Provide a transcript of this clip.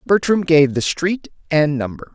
Bertram gave the street and number.